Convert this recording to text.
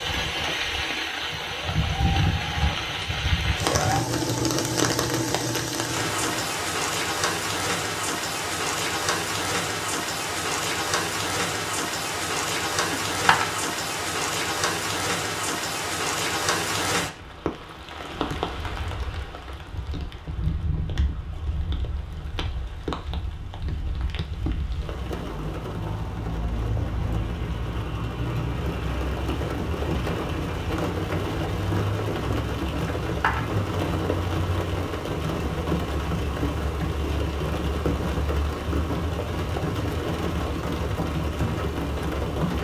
(no speech)